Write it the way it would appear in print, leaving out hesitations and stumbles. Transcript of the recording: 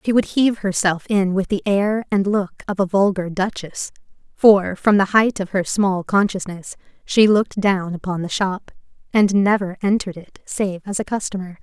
She would heave herself in with the air and look of a vulgar duchess, for from the height of her small consciousness she looked down upon the shop, and never entered it save as a customer.